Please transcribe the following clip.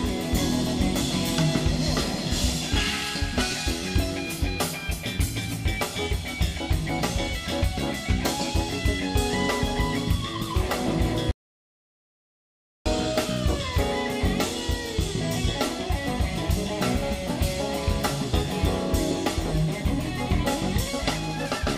(no speech)